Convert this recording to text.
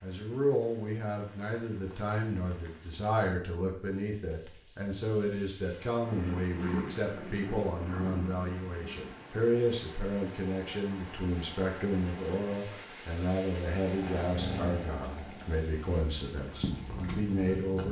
As a rule, we have neither the time nor the desire to look beneath it, and so it is that commonly we accept people on their own valuation. Curious apparent connection between the spectrum of aura and that of the heavy gas argon may be coincidence. Be made over